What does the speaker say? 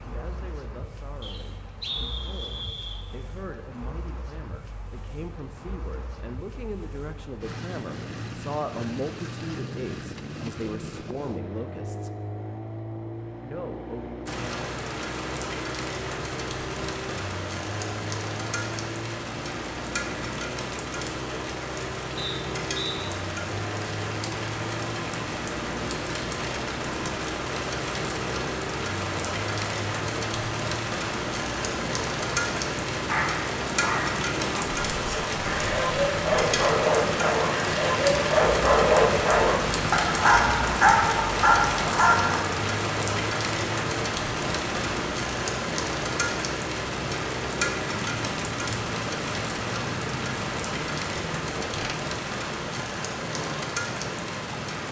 As they were thus sorrowing, behold, they heard a mighty clamor that came from seaward, and looking in the direction of the clamor, saw a multitude of apes, as they were swarming locusts. Know, O